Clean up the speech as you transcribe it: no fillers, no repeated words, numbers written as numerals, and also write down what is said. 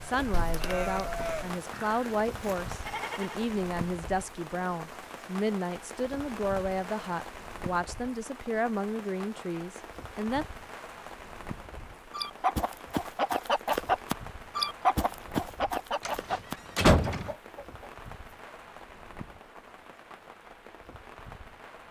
Sunrise rode out on his cloud-white horse, and evening on his dusky brown. Midnight stood in the doorway of the hut, watched them disappear among the green trees, and then